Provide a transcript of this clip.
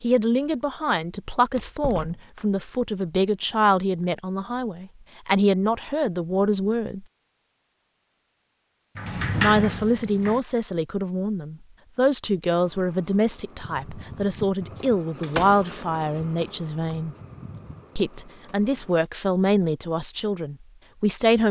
he had lingered behind to pluck a thorn from the foot of a beggar child he had met on the highway, and he had not heard the warder's words. Neither Felicity nor Cecily could have warned them. Those two girls were of a domestic type that assorted ill with the wildfire in nature's vein. And this work fell mainly to us children. We stayed home